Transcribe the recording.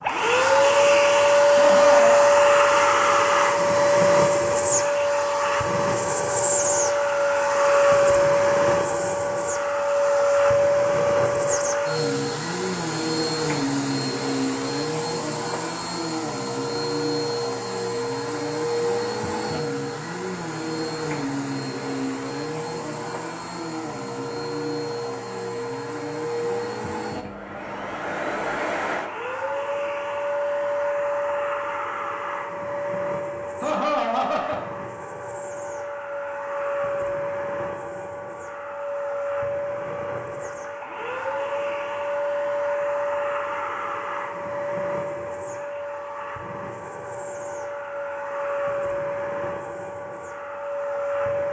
(no speech)